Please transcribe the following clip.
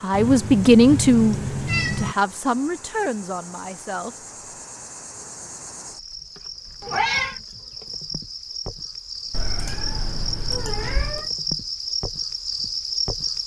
I was beginning to have some returns on myself.